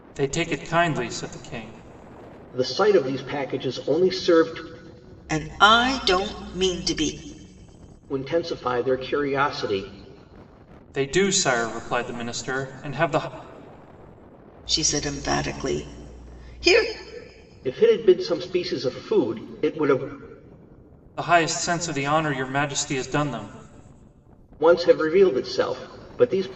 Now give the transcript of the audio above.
They take it kindly, said the king. The sight of these packages only served to, and I don't mean to be, intensify their curiosity. They do, sire, replied the minister, and have the... She said emphatically, Here! If it had been some species of food, it would have... The highest sense of the honor your majesty has done them. Once have revealed itself, but these